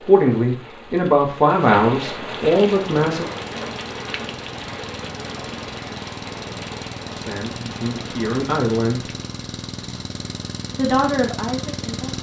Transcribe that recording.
Accordingly, in about 5 hours, all that massive sand between here and Ireland. The daughter of Isaac and Jacob.